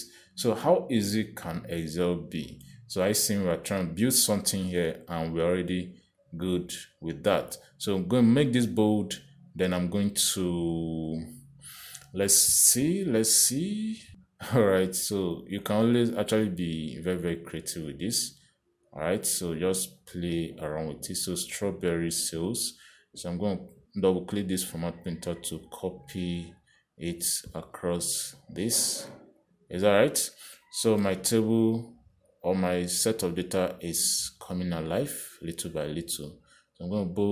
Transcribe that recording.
So how easy can Excel be? So I think we're trying to build something here and we're already good with that. So I'm going to make this bold. Then I'm going to, let's see. All right, so you can always actually be very, very creative with this. All right, so just play around with it. So strawberry sales. So I'm going to double click this format printer to copy it across this. Is that right? So my table or my set of data is coming alive little by little. So I'm going to